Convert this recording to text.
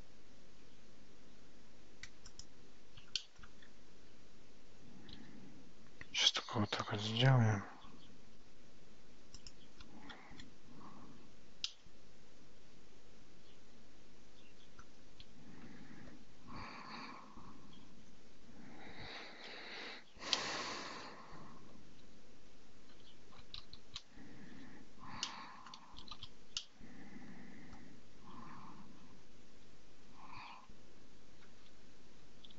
Сейчас только вот так вот сделаем.